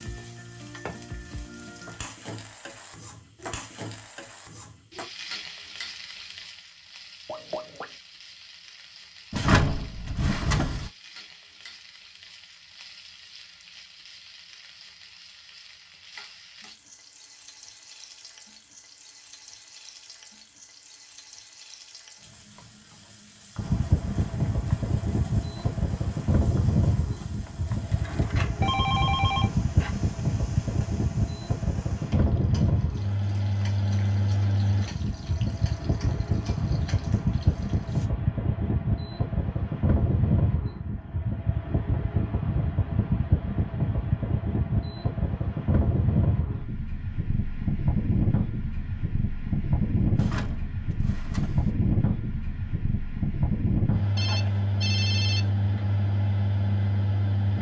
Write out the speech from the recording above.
(no speech)